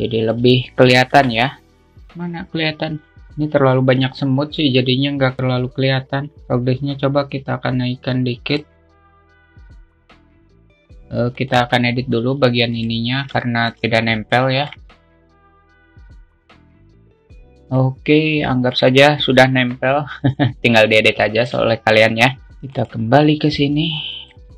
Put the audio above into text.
jadi lebih kelihatan ya. Mana kelihatan? Ini terlalu banyak semut sih, jadinya nggak terlalu kelihatan progresnya. Coba kita akan naikkan dikit. Kita akan edit dulu bagian ininya karena tidak nempel ya. Oke, anggap saja sudah nempel. Tinggal diedit aja soalnya kalian ya. Kita kembali ke sini.